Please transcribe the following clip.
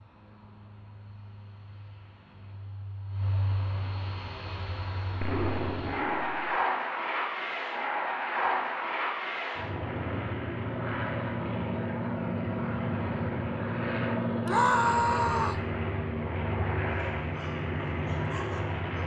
(no speech)